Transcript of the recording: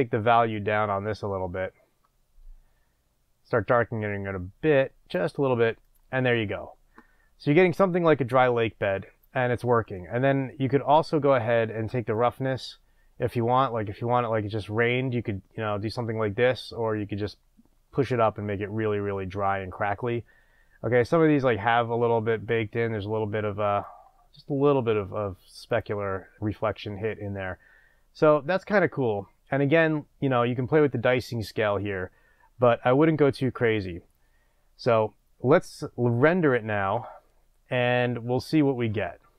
Take the value down on this a little bit. Start darkening it a bit, just a little bit, and there you go. So you're getting something like a dry lake bed, and it's working. And then you could also go ahead and take the roughness if you want. Like if you want it like it just rained, you could, you know, do something like this, or you could just push it up and make it really, really dry and crackly. Okay, some of these like have a little bit baked in. There's a little bit of just a little bit of specular reflection hit in there. So that's kind of cool. And again, you know, you can play with the dicing scale here, but I wouldn't go too crazy. So let's render it now, and we'll see what we get.